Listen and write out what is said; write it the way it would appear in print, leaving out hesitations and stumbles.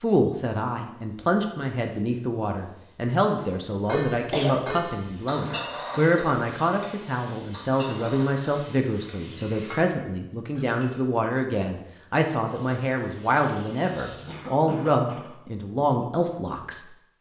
"Fool!" said I, and plunged my head beneath the water, and held it there so long that I came up puffing and blowing. Whereupon I caught up the towel and fell to rubbing myself vigorously, so that presently, looking down into the water again, I saw that my hair was wilder than ever, all rubbed into long elf locks.